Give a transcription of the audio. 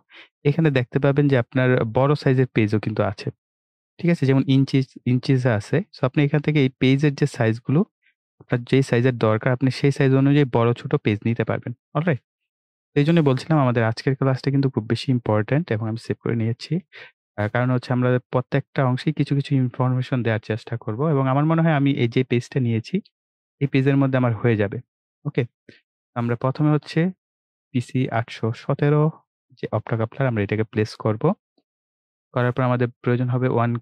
এখানে দেখতে পাবেন যে আপনার বড় সাইজের পেজও কিন্তু আছে। ঠিক আছে? যেমন ইঞ্চিসে আছে। সো আপনি এখান থেকে এই পেজের যে সাইজগুলো আপনার যেই সাইজের দরকার আপনি সেই সাইজ অনুযায়ী বড় ছোট পেজ নিতে পারবেন। অলরাইট? এইজন্য বলছিলাম আমাদের আজকের ক্লাসটা কিন্তু খুব বেশি ইম্পোর্টেন্ট এবং আমি সেভ করে নিয়েছি। কারণ হচ্ছে আমরা প্রত্যেকটা অংশেই কিছু, কিছু ইনফরমেশন দেওয়ার চেষ্টা করব এবং আমার মনে হয় আমি এই যে পেজটা নিয়েছি, এই পেজের মধ্যে আমার হয়ে যাবে। ওকে? আমরা প্রথমে হচ্ছে পিসি 817 যে অপটা কাপলার আমরা এটাকে প্লেস করব। করার পর আমাদের প্রয়োজন হবে 1